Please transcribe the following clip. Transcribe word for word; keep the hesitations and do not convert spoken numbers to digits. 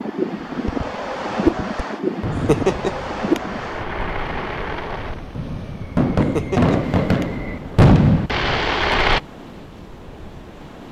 (no speech)